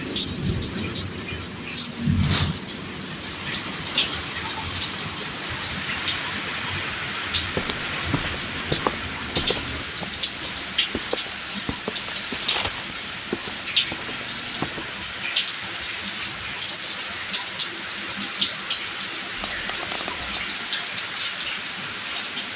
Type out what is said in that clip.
(no speech)